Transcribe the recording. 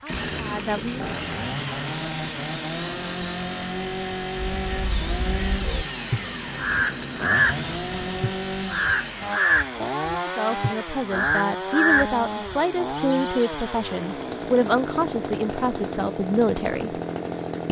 W. From a peasant that, even without the slightest clue to its profession, would have unconsciously impressed itself as military.